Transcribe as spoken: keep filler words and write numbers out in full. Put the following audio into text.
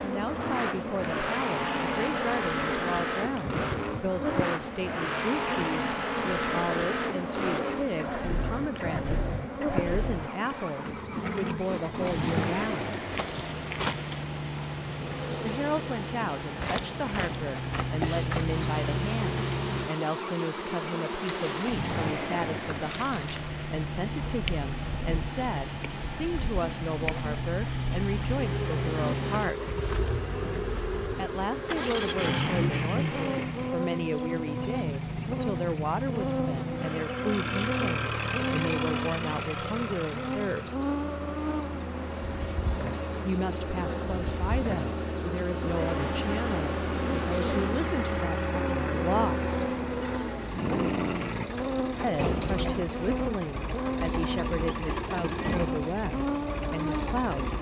And outside before the palace, a great garden was walled round, filled full of stately fruit trees, with olives and sweet figs and pomegranates, pears and apples, which bore the whole year round. The herald went out and fetched the harper, and led him in by the hand. And Alcinous cut him a piece of meat from the fattest of the haunch, and sent it to him, and said, "Sing to us, noble harper, and rejoice the girls' hearts." At last they rode away toward the northward for many a weary day, till their water was spent and their food eaten, and they were worn out with hunger and thirst. "We must pass close by them, for there is no other channel, but those who listen to that song are lost." Ed hushed his whistling as he shepherded his clouds toward the west, and the clouds